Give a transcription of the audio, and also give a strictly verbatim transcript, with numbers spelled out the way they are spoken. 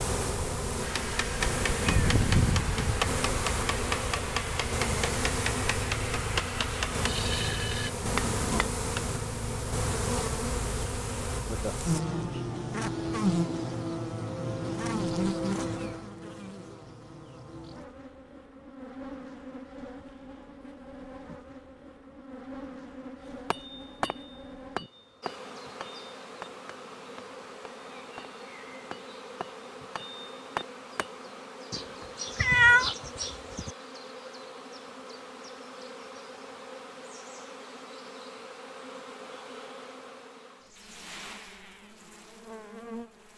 (no speech)